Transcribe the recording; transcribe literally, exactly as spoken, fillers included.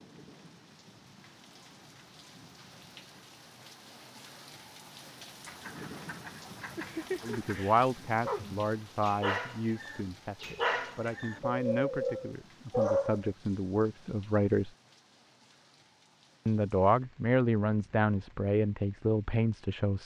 Because wild cats of large size used to infest it, but I can find no particulars upon the subjects in the works of writers. And the dog merely runs down his prey and takes little pains to show